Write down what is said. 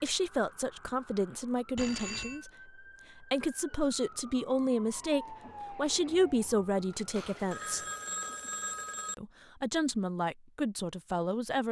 If she felt such confidence in my good intentions, and could suppose it to be only a mistake, why should you be so ready to take offense? A gentleman-like, good sort of fellow was ever